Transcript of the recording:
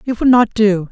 You would not do.